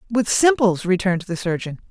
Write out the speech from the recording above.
"With simples," returned the surgeon.